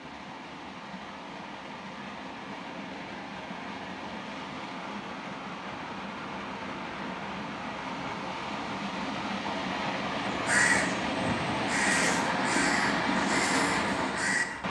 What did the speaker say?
(no speech)